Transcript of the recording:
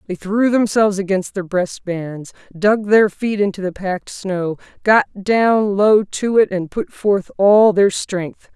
They threw themselves against their breastbands, dug their feet into the packed snow, got down low to it, and put forth all their strength.